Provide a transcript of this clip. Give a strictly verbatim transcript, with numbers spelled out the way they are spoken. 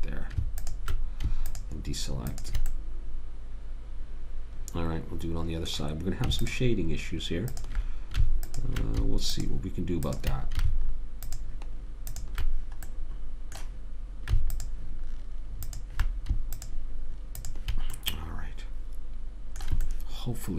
there and deselect. All right, we'll do it on the other side. We're going to have some shading issues here. Uh, we'll see what we can do about that. All right. Hopefully